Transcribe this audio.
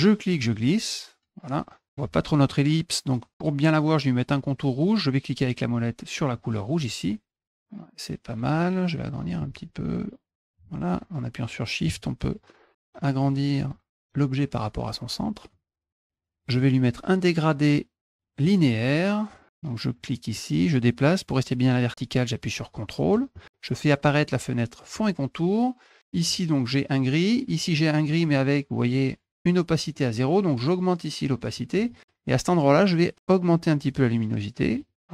Je clique, je glisse. Voilà. On ne voit pas trop notre ellipse. Donc pour bien la voir, je vais lui mettre un contour rouge. Je vais cliquer avec la molette sur la couleur rouge ici. C'est pas mal. Je vais agrandir un petit peu. Voilà. En appuyant sur Shift, on peut agrandir l'objet par rapport à son centre. Je vais lui mettre un dégradé linéaire. Donc je clique ici, je déplace. Pour rester bien à la verticale, j'appuie sur CTRL. Je fais apparaître la fenêtre fond et contour. Ici, donc j'ai un gris. Ici, j'ai un gris, mais avec, vous voyez, une opacité à 0. Donc j'augmente ici l'opacité. Et à cet endroit-là, je vais augmenter un petit peu la luminosité.